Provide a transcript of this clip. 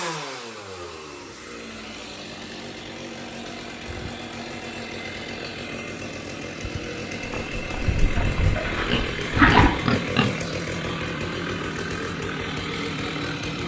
(no speech)